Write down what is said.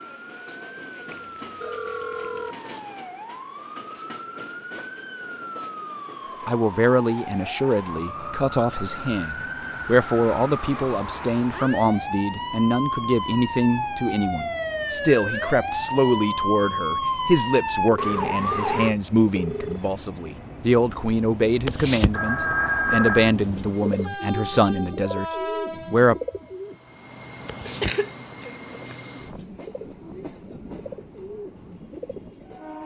I will verily and assuredly cut off his hand. Wherefore all the people abstained from almsdeed, and none could give anything to anyone. Still he crept slowly toward her, his lips working and his hands moving convulsively. The old queen obeyed his commandment, and abandoned the woman and her son in the desert, whereupon